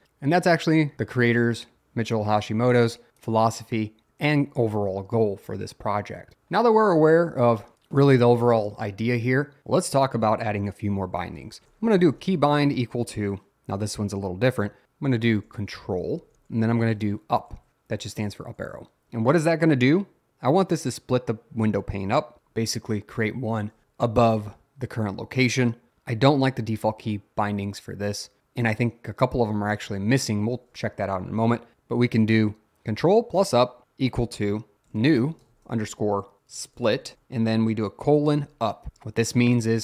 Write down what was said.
And that's actually the creators, Michio Hashimoto's philosophy and overall goal for this project. Now that we're aware of really the overall idea here, let's talk about adding a few more bindings. I'm going to do key bind equal to, now this one's a little different. I'm going to do control, and then I'm going to do up. That just stands for up arrow. And what is that going to do? I want this to split the window pane up, basically create one above the current location. I don't like the default key bindings for this, and I think a couple of them are actually missing. We'll check that out in a moment, but we can do control plus up equal to new underscore split, and then we do a colon up. What this means is